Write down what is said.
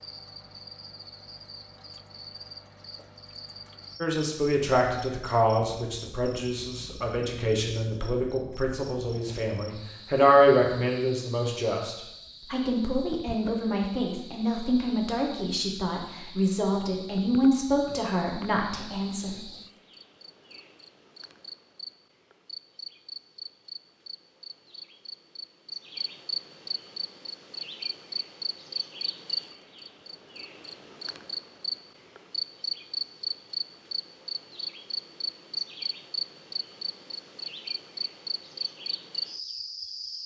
Irresistibly attracted to the cause which the prejudices of education and the political principles of his family had already recommended as the most just. "I can pull the end over my face, and they'll think I'm a darky," she thought, resolved if anyone spoke to her not to answer.